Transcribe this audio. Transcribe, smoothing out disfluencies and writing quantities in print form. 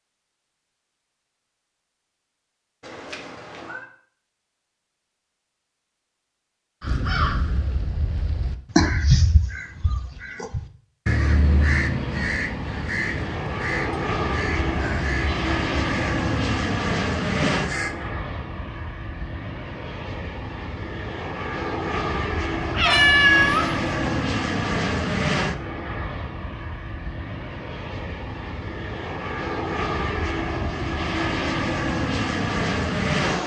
(no speech)